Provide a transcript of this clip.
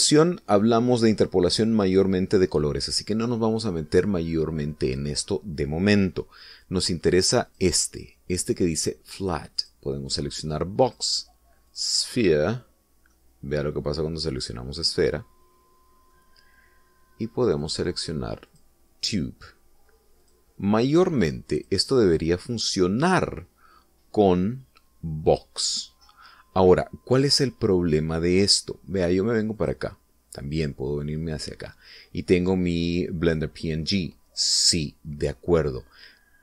hablamos de interpolación mayormente de colores, así que no nos vamos a meter mayormente en esto de momento. Nos interesa este que dice flat. Podemos seleccionar box, sphere. Vea lo que pasa cuando seleccionamos esfera. Y podemos seleccionar tube. Mayormente esto debería funcionar con box. Ahora, ¿cuál es el problema de esto? Vea, yo me vengo para acá. También puedo venirme hacia acá. Y tengo mi Blender PNG. Sí, de acuerdo.